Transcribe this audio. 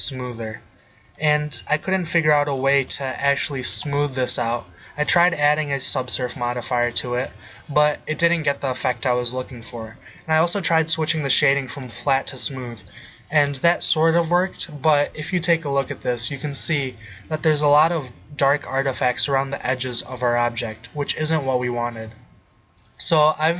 smoother. And I couldn't figure out a way to actually smooth this out. I tried adding a subsurf modifier to it, but it didn't get the effect I was looking for. And I also tried switching the shading from flat to smooth, and that sort of worked, but if you take a look at this, you can see that there's a lot of dark artifacts around the edges of our object, which isn't what we wanted. So I've